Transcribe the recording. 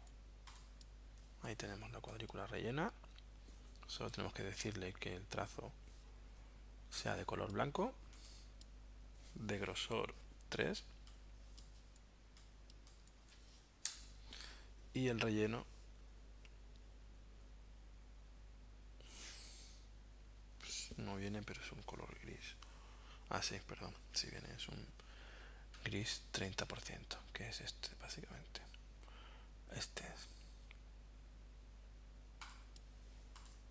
Ahí tenemos la cuadrícula rellena. Solo tenemos que decirle que el trazo sea de color blanco, de grosor 3 y el relleno pues no viene, pero es un color gris. Sí, perdón, sí viene, es un gris 30%, que es este básicamente. Este es.